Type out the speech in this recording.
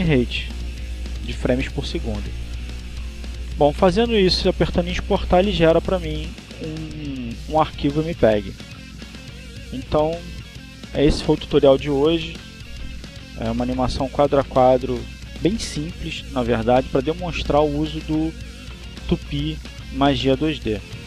rate de frames por segundo. Bom, fazendo isso, apertando em exportar, ele gera para mim um arquivo MPEG. Então, esse foi o tutorial de hoje. É uma animação quadro a quadro, bem simples, na verdade, para demonstrar o uso do Tupi Magia 2D.